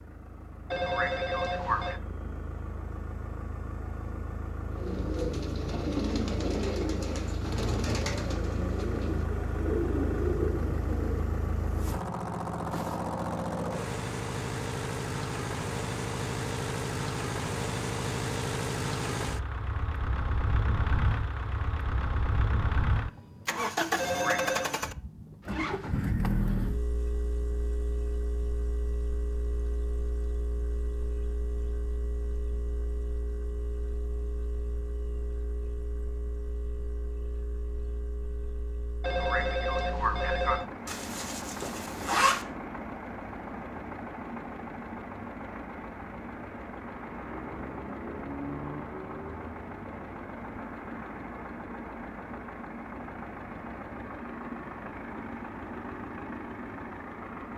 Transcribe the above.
(no speech)